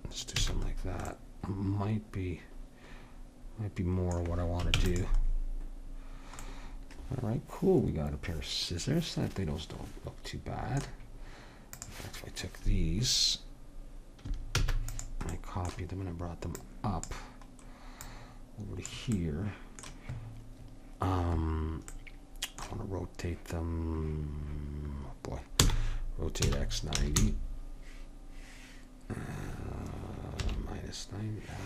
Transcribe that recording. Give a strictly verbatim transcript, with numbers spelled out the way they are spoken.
Let's do something like that. Might be, might be more what I want to do. All right, cool. We got a pair of scissors. I think those don't look too bad. If I took these, I copied them and I brought them up over to here. Um, I want to rotate them. Oh boy, rotate X ninety. Uh, minus ninety.